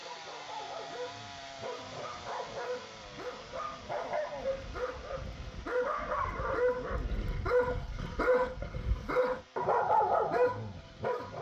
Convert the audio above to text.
(no speech)